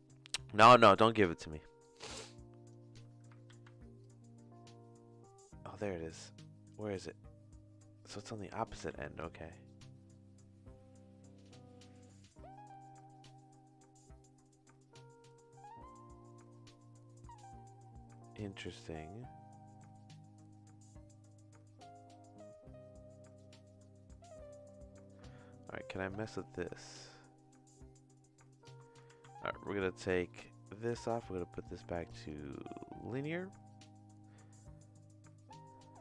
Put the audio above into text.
No, don't give it to me. Oh, there it is. Where is it? So it's on the opposite end, okay. Interesting. Alright, can I mess with this? Alright, we're gonna take this off. We're gonna put this back to linear.